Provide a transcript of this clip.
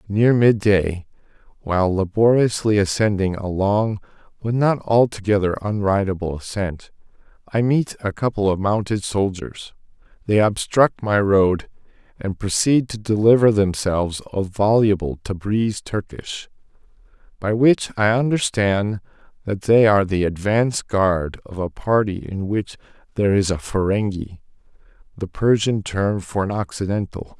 Near midday, while laboriously ascending a long but not altogether unridable ascent, I meet a couple of mounted soldiers. They obstruct my road and proceed to deliver themselves of voluble Tabriz Turkish, by which I understand that they are the advance guard of a party in which there is a Ferengi, the Persian term for an Occidental,